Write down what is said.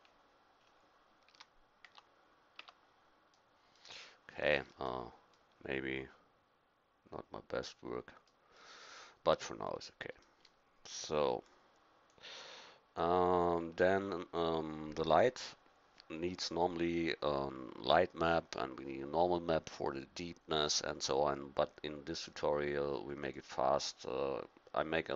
Okay, maybe not my best work, but for now it's okay. So then the light needs normally light map, and we need a normal map for the deepness and so on, but in this tutorial we make it fast. I make